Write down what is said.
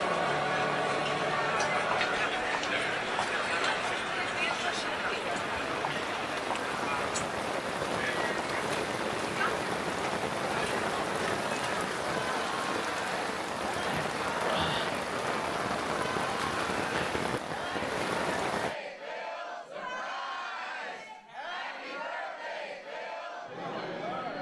(no speech)